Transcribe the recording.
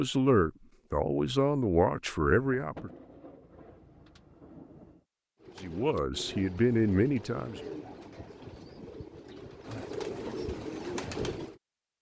alert, always on the watch for every opportunity. He had been in many times.